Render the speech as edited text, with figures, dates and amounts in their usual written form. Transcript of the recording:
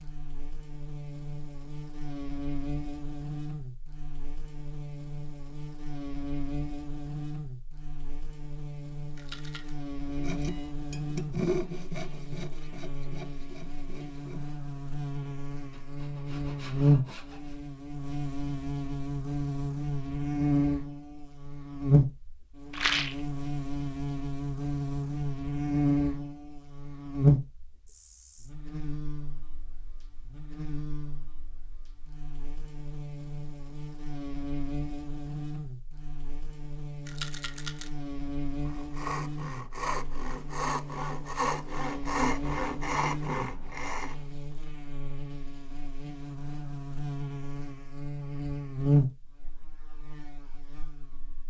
(no speech)